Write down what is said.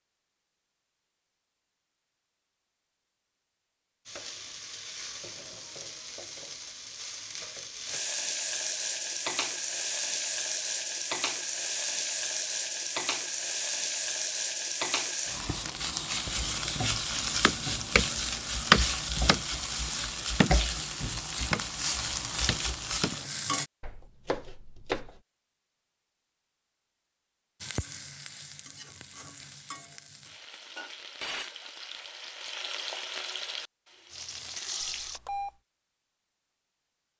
(no speech)